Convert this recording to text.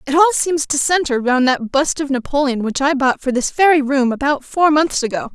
It all seems to center around that bust of Napoleon which I bought for this very room about 4 months ago.